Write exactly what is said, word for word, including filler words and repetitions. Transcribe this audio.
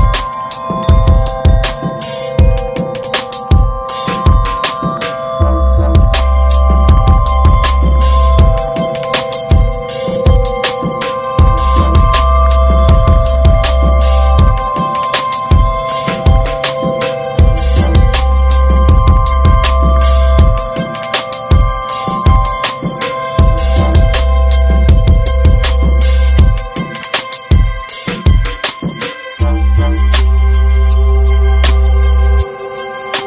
(no speech)